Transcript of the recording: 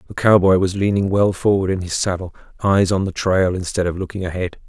The cowboy was leaning well forward in his saddle, eyes on the trail instead of looking ahead.